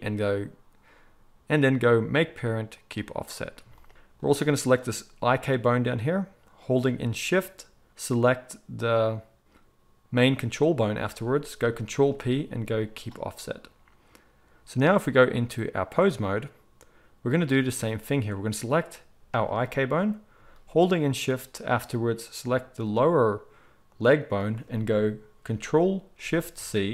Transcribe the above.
and then go make parent, keep offset. We're also going to select this IK bone down here, holding in Shift, select the main control bone afterwards, go Control P and go keep offset. So now if we go into our pose mode, we're going to do the same thing here. We're going to select our IK bone, holding in Shift afterwards, select the lower leg bone and go Control Shift C